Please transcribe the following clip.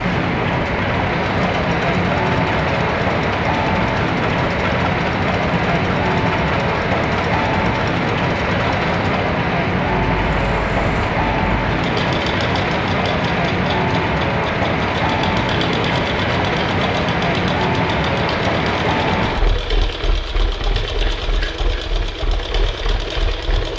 (no speech)